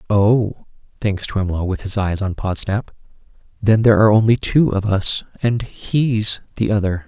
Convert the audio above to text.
Oh, thinks Twemlow with his eyes on Podsnap. Then there are only 2 of us, and he's the other.